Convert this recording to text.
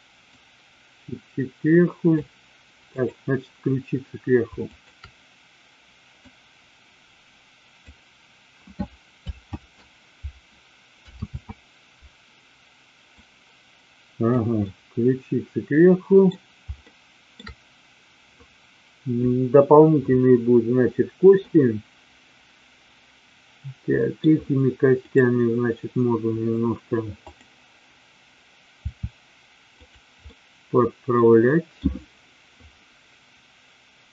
Кверху. Так, значит, крутиться кверху. Ага, ключица кверху. Дополнительные будут, значит, кости. Этими костями, значит, можем немножко подправлять.